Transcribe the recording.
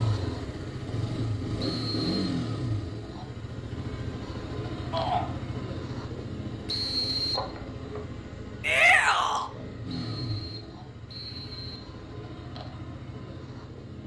(no speech)